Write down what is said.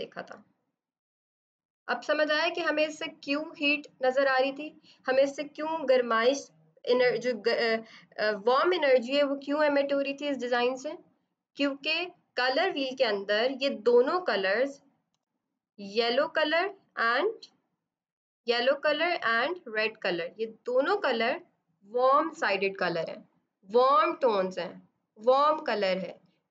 देखा था। अब समझ आया कि हमें इससे क्यों हीट नजर आ रही थी, हमें इससे क्यों गर्माइश जो वार्म एनर्जी है वो क्यों एमिट हो रही थी इस डिजाइन से, क्योंकि कलर व्हील के अंदर ये दोनों colours yellow colour and red colour, ये दोनों कलर वार्म साइडेड कलर है, वार्म टोन्स हैं, वार्म कलर है,